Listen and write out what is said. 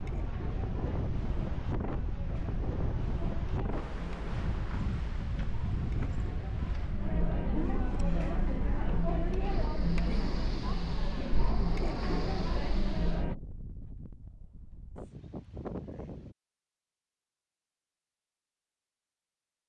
(no speech)